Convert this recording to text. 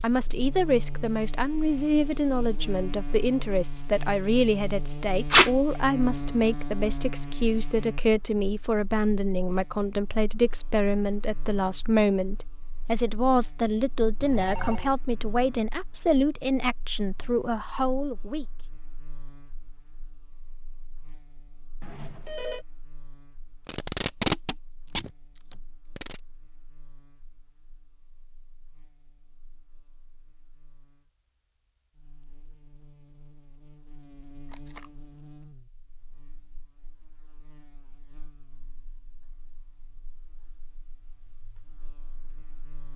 I must either risk the most unreserved acknowledgment of the interests that I really had at stake, or I must make the best excuse that occurred to me for abandoning my contemplated experiment at the last moment. As it was, the little dinner compelled me to wait in absolute inaction through a whole week.